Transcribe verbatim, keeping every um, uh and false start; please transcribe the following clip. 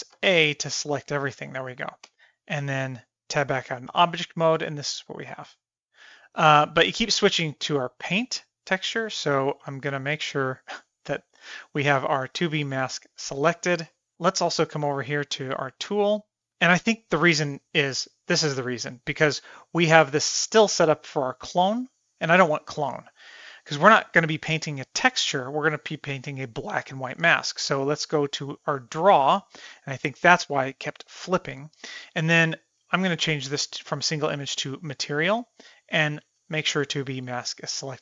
A to select everything. There we go. And then tab back out in object mode, and this is what we have. Uh, but you keep switching to our paint texture, so I'm gonna make sure that we have our two B mask selected. Let's also come over here to our tool. And I think the reason is, this is the reason, because we have this still set up for our clone, and I don't want clone, because we're not gonna be painting a texture, we're gonna be painting a black and white mask. So let's go to our draw, and I think that's why it kept flipping. And then I'm gonna change this from single image to material, and make sure to be mask is selected